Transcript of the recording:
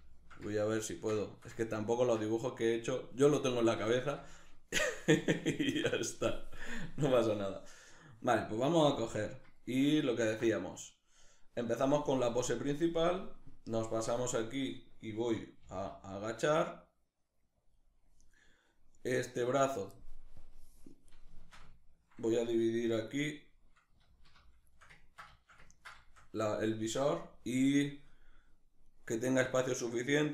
Voy a ver si puedo. Es que tampoco los dibujos que he hecho, yo lo tengo en la cabeza y ya está. No pasa nada. Vale, pues vamos a coger. Y lo que decíamos. Empezamos con la pose principal. Nos pasamos aquí y voy a agachar. Este brazo voy a dividir aquí el visor y que tenga espacio suficiente.